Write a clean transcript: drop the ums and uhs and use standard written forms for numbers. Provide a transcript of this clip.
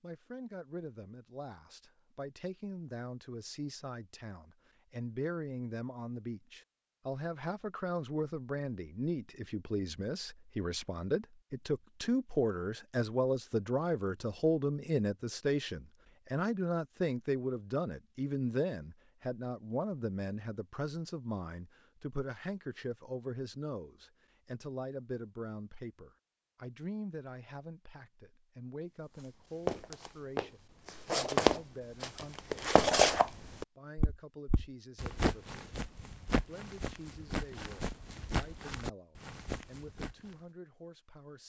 My friend got rid of them at last by taking them down to a seaside town and burying them on the beach. "I'll have half a crown's worth of brandy, neat, if you please, miss," he responded. It took 2 porters as well as the driver to hold him in at the station, and I do not think they would have done it, even then, had not one of the men had the presence of mind to put a handkerchief over his nose and to light a bit of brown paper. I dream that I haven't packed it, and wake up in a cold perspiration and get out of bed and hunt for it, buying a couple of cheeses at Liverpool. Splendid cheeses they were, ripe and mellow, and with the 200 horsepower